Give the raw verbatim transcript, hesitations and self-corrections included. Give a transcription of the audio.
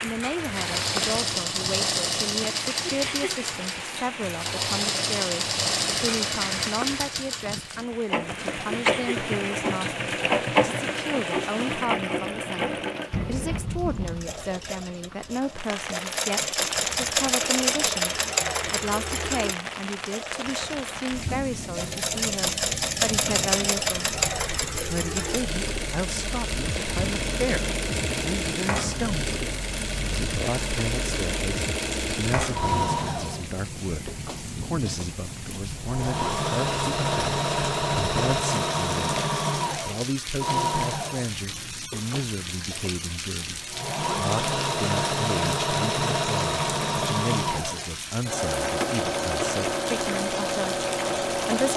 In the neighborhood of Rodolfo he waited till he had secured the assistance of several of the convictores, whom he found none that he addressed unwilling to punish their imperious master, and to secure their own pardon from the Senate. It is extraordinary, observed Emily, that no person has yet discovered the musician. At last he came, and he did, to be sure, seem very sorry to see her, but he said very little. Ready to take it, I'll stop you if I look fair. Leave it in the stone. She crossed the granite staircase, a mass of cornices in dark wood. Cornices above the doors ornamented with dark deep and broad seats on them. But all these tokens of past grandeur were miserably decayed and dirty. Rot, damp, and age into the floor, which in many cases looked unsound and even unsafe. Fitting and utter. And this